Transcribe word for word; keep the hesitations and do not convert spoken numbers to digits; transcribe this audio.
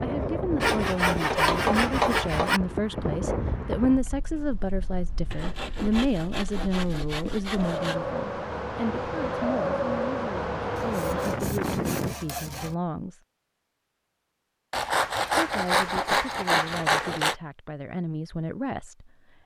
I have given the foregoing details in order to show, in the first place, that when the sexes of butterflies differ, the male, as a general rule, is the more beautiful, and because more from the usually of the group to which the species belongs. Butterflies would be particularly liable to be attacked by their enemies when at rest,